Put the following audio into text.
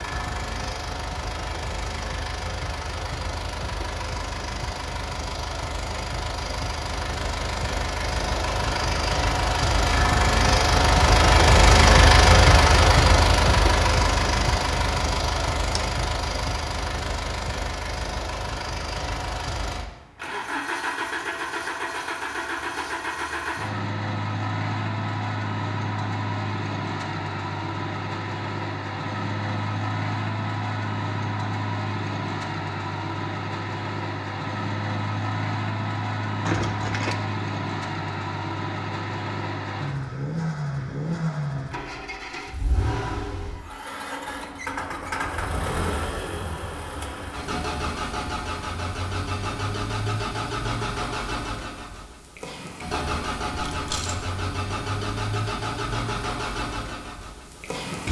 (no speech)